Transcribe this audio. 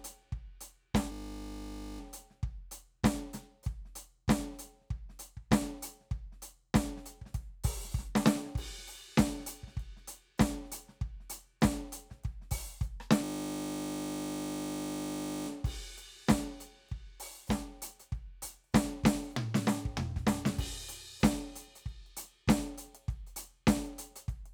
(no speech)